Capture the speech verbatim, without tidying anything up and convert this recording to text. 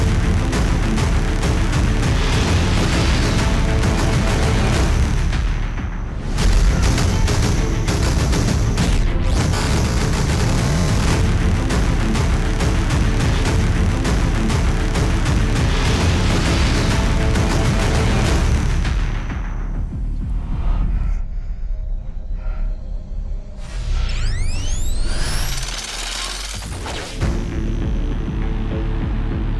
(no speech)